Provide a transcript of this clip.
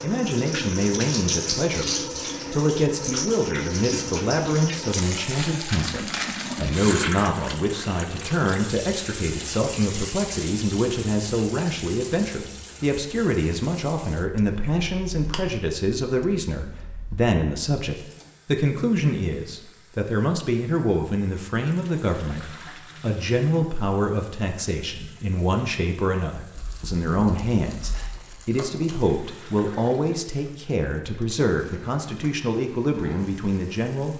Imagination may range at pleasure, till it gets bewildered amidst the labyrinths of an enchanted kingdom, and knows not on which side to turn to extricate itself from the perplexities into which it has so rashly adventured. The obscurity is much oftener in the passions and prejudices of the reasoner than in the subject. The conclusion is, that there must be interwoven in the frame of the government a general power of taxation in one shape or another. In their own hands, it is to be hoped, will always take care to preserve the constitutional equilibrium between the general